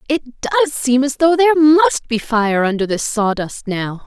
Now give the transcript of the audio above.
It does seem as though there must be fire under this sawdust now.